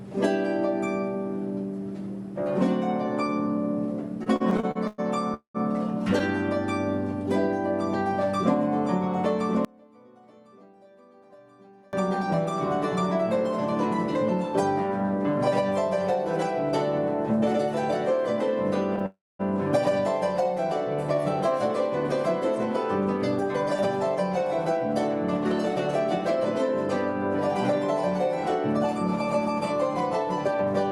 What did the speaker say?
(no speech)